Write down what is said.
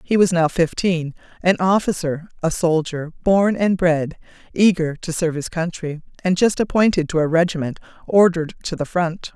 He was now 15, an officer, a soldier, born and bred, eager to serve his country, and just appointed to a regiment ordered to the front.